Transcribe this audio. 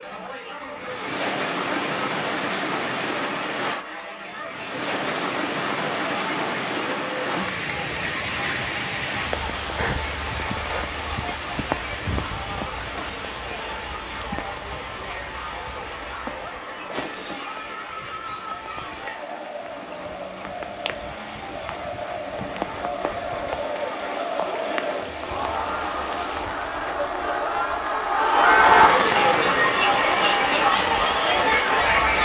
(no speech)